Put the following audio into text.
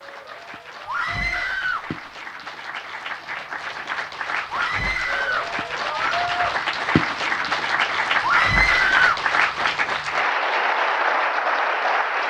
(no speech)